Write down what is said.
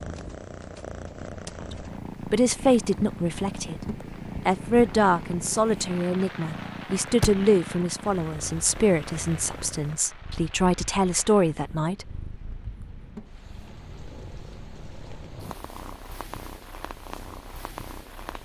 But his face did not reflect it. Ever a dark and solitary enigma, he stood aloof from his followers in spirit as in substance, till he tried to tell a story that night.